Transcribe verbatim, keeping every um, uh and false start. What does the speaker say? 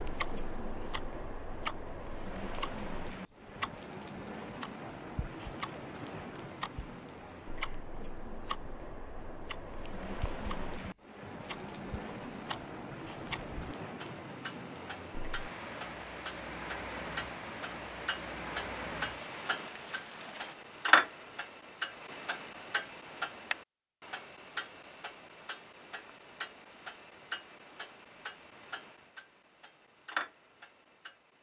(no speech)